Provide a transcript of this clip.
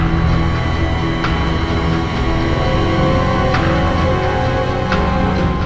(no speech)